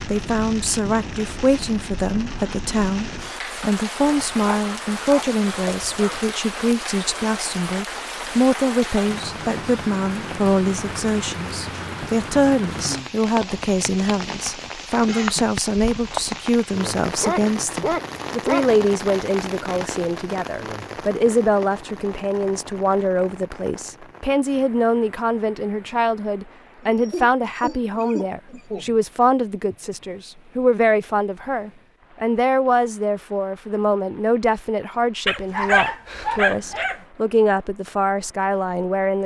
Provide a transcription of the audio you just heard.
They found Sir Ratcliffe waiting for them at the town, and the fond smile and cordial embrace with which he greeted Glastonbury more than repaid that good man for all his exertions. The attorneys, who had the case in hands, found themselves unable to secure themselves against him. The three ladies went into the Colosseum together, but Isabel left her companions to wander over the place. Pansy had known the convent in her childhood and had found a happy home there. She was fond of the good sisters, who were very fond of her, and there was, therefore, for the moment, no definite hardship in her lot. Tourist, looking up at the far skyline wherein